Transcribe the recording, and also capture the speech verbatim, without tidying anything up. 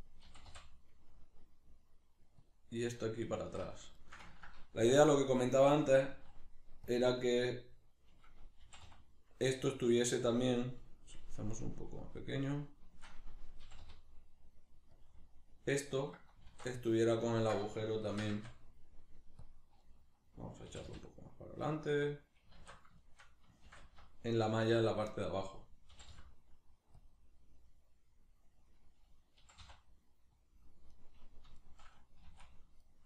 y esto aquí para atrás. La idea, lo que comentaba antes, era que esto estuviese también, hacemos un poco más pequeño, esto estuviera con el agujero también. Vamos a echarlo un poco más para adelante, en la malla en la parte de abajo.